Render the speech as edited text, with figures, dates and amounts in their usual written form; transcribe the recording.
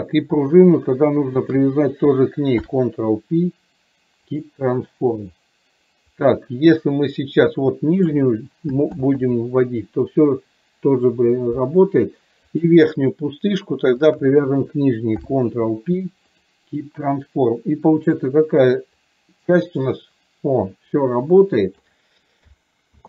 И пружину тогда нужно привязать тоже к ней. Ctrl-P, Keep Transform. Так, если мы сейчас вот нижнюю будем вводить, то все тоже работает. И верхнюю пустышку тогда привяжем к нижней. Ctrl-P, Keep Transform. И получается какая часть у нас? О, все работает.